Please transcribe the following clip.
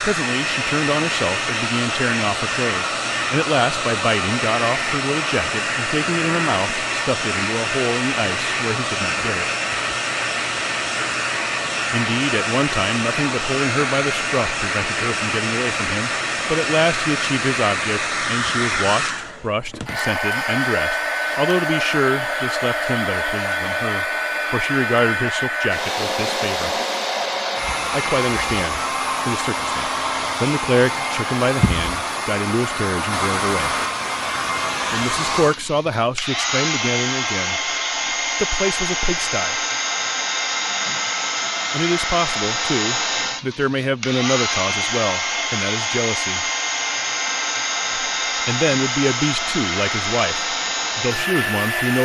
Presently she turned on herself and began tearing off her clothes, and at last, by biting, got off her little jacket, and taking it in her mouth, stuffed it into a hole in the ice where he could not get it. Indeed, at one time, nothing but holding her by the scruff prevented her from getting away from him, but at last he achieved his object, and she was washed, brushed, scented, and dressed, although to be sure, this left him better pleased than her, for she regarded her silk jacket with disfavor. I quite understand, in the circumstance. Then the cleric shook him by the hand, got into his carriage, and drove away. When Mrs. Cork saw the house, she exclaimed again and again, "The place was a pigsty." And it is possible, too, that there may have been another cause as well, and that is jealousy. And then would be a beast, too, like his wife, though she was one who